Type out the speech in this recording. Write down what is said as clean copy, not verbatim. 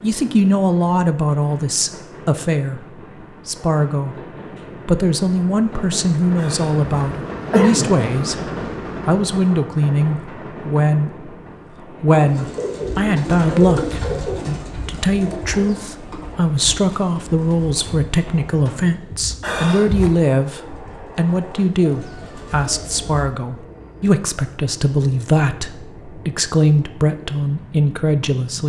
You think you know a lot about all this affair, Spargo, but there's only one person who knows all about it. Leastways, I was window cleaning when I had bad luck. To tell you the truth, I was struck off the rolls for a technical offense. And where do you live? And what do you do? Asked Spargo. You expect us to believe that? Exclaimed Breton incredulously.